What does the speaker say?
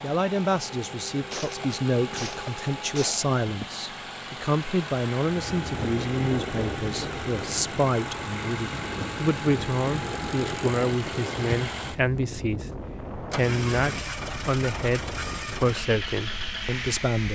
The Allied ambassadors received Trotsky's note with contemptuous silence, accompanied by anonymous interviews in the newspapers, for spite and ridicule. He would return to the schooner with his men and be seized, and knocked on the head for certain, and disbanded.